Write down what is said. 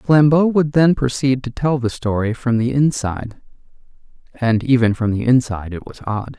Flambeau would then proceed to tell the story from the inside. And even from the inside, it was odd.